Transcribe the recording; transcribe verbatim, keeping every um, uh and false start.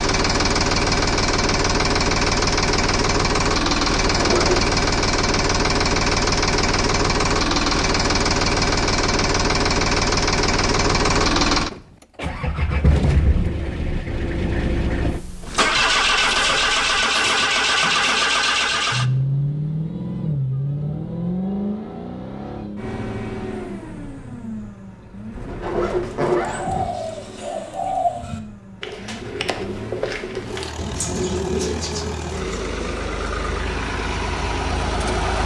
(no speech)